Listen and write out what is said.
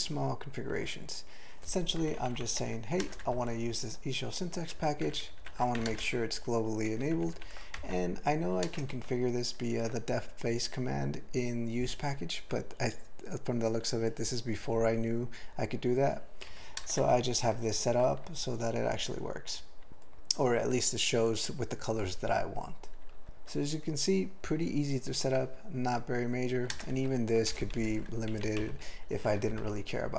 small configurations. Essentially, I'm just saying, hey, I want to use this eShell syntax package. I want to make sure it's globally enabled, and I know I can configure this via the def base command in use package, but from the looks of it, this is before I knew I could do that. So I just have this set up so that it actually works, or at least it shows with the colors that I want. So as you can see, pretty easy to set up, not very major, and even this could be limited if I didn't really care about